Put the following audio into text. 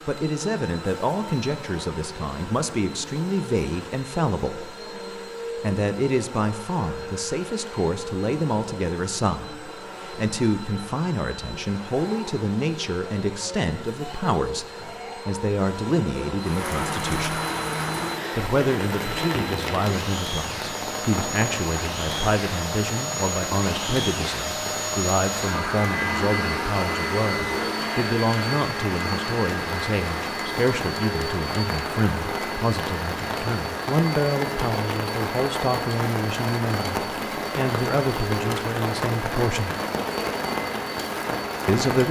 But it is evident that all conjectures of this kind must be extremely vague and fallible, and that it is by far the safest course to lay them altogether aside, and to confine our attention wholly to the nature and extent of the powers as they are delineated in the Constitution. But whether in the pursuit of this violent enterprise he was actuated by private ambition or by honest prejudices derived from the former exorbitant powers of Rome, it belongs not to an historian or sage, scarcely even to an intimate friend, positively to determine. One barrel of powder of the whole stock of ammunition united, and their other provisions were in the same proportion. Is of the